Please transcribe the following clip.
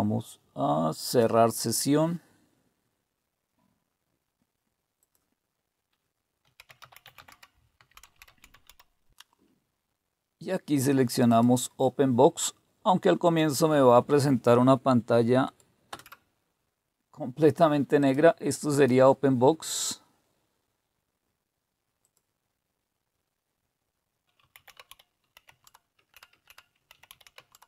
Vamos a cerrar sesión. Y aquí seleccionamos OpenBox, aunque al comienzo me va a presentar una pantalla completamente negra. Esto sería OpenBox.